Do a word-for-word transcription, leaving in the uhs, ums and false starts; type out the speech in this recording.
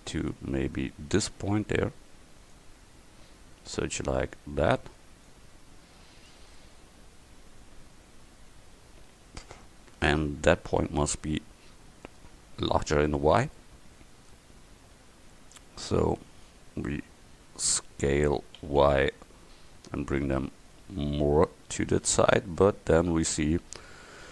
to maybe this point there, such like that. And that point must be larger in the Y. So we scale Y and bring them more to that side, but then we see